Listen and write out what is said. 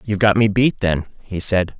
"You've got me beat then," he said.